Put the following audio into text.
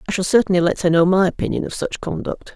I shall certainly let her know my opinion of such conduct.